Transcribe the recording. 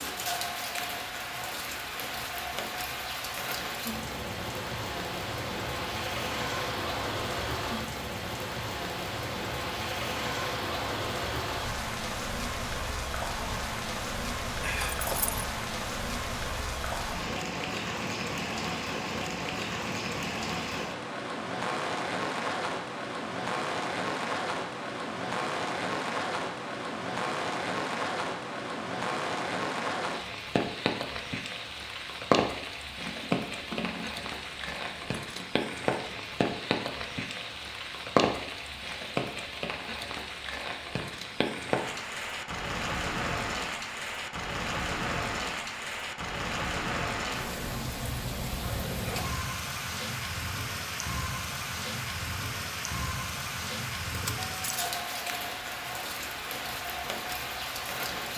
(no speech)